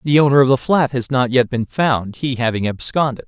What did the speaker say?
The owner of the flat has not yet been found, he having absconded.